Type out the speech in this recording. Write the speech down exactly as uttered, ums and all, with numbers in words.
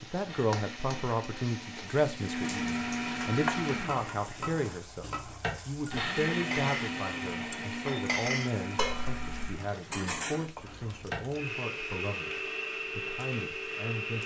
That girl had proper opportunity to dress Mister Eden, and if she were taught how to carry herself, you would be fairly dazzled by her, and so would all men whose comfort she had of being forced to turn her own heart to love it, the kindest and gentlest